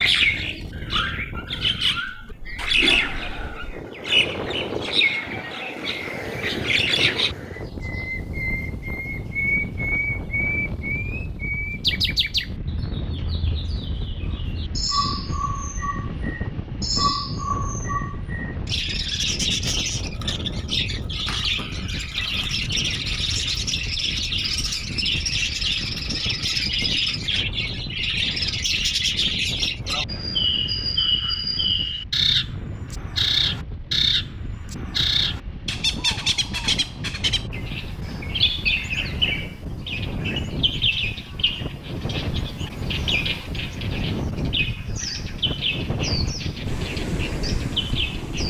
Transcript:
(no speech)